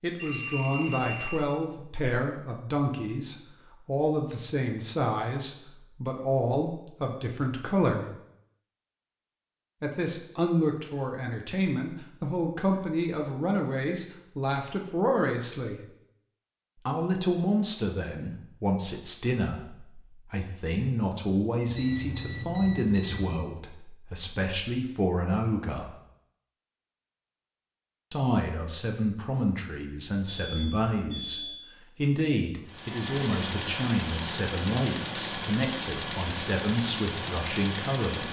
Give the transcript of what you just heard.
It was drawn by 12 pair of donkeys, all of the same size, but all of different color. At this unlooked-for entertainment, the whole company of runaways laughed uproariously. Our little monster, then, wants its dinner, a thing not always easy to find in this world, especially for an ogre. Outside are 7 promontories and 7 bays. Indeed, it is almost a chain of 7 lakes, connected by 7 swift rushing currents.